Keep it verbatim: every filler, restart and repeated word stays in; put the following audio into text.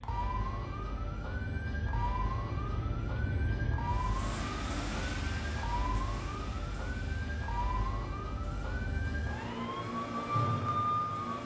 (no speech)